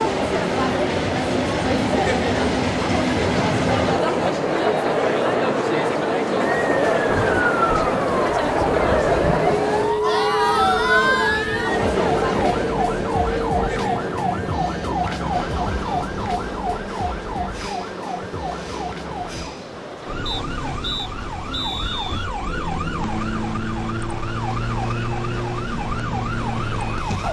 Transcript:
(no speech)